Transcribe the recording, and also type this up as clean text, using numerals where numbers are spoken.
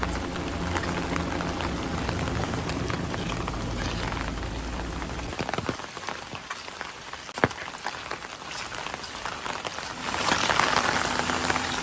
(no speech)